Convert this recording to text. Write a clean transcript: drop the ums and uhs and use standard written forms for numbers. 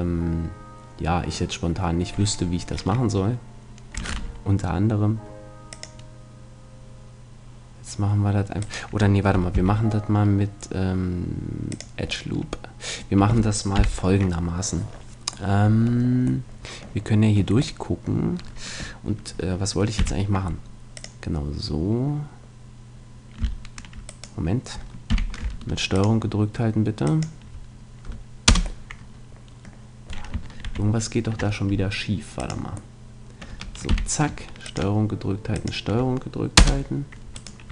ja, ich jetzt spontan nicht wüsste, wie ich das machen soll. Unter anderem. Jetzt machen wir das einfach. Oder nee, warte mal, wir machen das mal mit Edge Loop. Wir machen das mal folgendermaßen. Wir können ja hier durchgucken. Und was wollte ich jetzt eigentlich machen? Genau so. Moment. Mit Steuerung gedrückt halten, bitte. Irgendwas geht doch da schon wieder schief. Warte mal. So, zack. Steuerung gedrückt halten, Steuerung gedrückt halten.